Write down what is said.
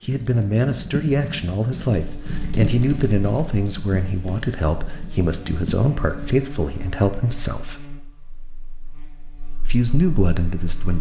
He had been a man of sturdy action all his life, and he knew that in all things wherein he wanted help, he must do his own part faithfully and help himself. Fuse new blood into this dwindling